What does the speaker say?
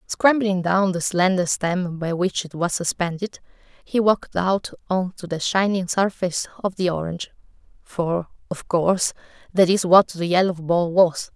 Scrambling down the slender stem by which it was suspended, he walked out onto the shining surface of the orange. For, of course, that is what the yellow ball was.